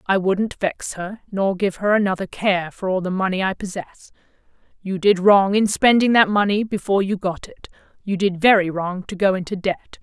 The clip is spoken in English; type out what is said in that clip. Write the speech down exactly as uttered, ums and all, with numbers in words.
I wouldn't vex her, nor give her another care for all the money I possess. You did wrong in spending that money before you got it. You did very wrong to go into debt.